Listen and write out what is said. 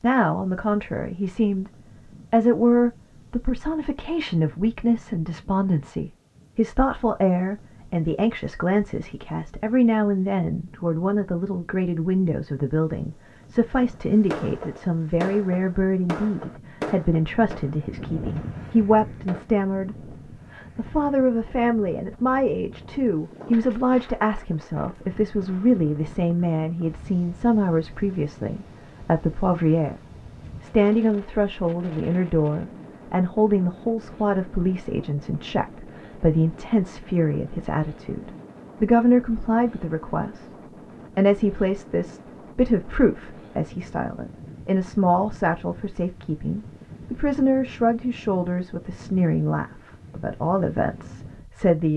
Now, on the contrary, he seemed, as it were, the personification of weakness and despondency. His thoughtful air, and the anxious glances he cast every now and then toward one of the little grated windows of the building, sufficed to indicate that some very rare bird indeed had been entrusted to his keeping. He wept and stammered. The father of a family, and at my age, too! He was obliged to ask himself if this was really the same man he had seen some hours previously at the Poivriere, standing on the threshold of the inner door, and holding the whole squad of police agents in check by the intense fury of his attitude. The governor complied with the request, and as he placed this bit of proof, as he styled it, in a small satchel for safekeeping, the prisoner shrugged his shoulders with a sneering laugh. "At all events," said the